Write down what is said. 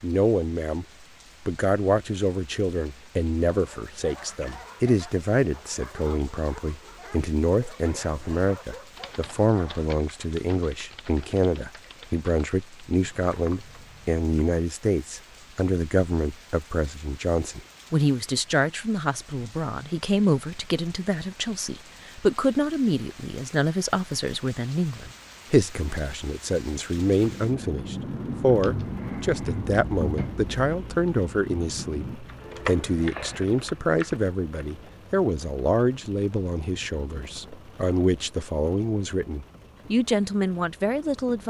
No one, ma'am. But God watches over children and never forsakes them. It is divided, said Colleen promptly, into North and South America. The former belongs to the English in Canada, New Brunswick, New Scotland, and the United States, under the government of President Johnson. When he was discharged from the hospital abroad, he came over to get into that of Chelsea, but could not immediately, as none of his officers were then in England. His compassionate sentence remained unfinished, for, just at that moment, the child turned over in his sleep, and to the extreme surprise of everybody, there was a large label on his shoulders, on which the following was written: "You gentlemen want very little advice